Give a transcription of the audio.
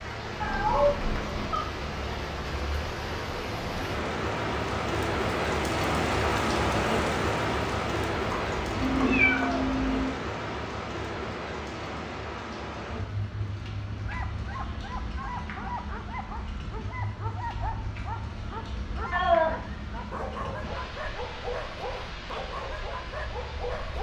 (no speech)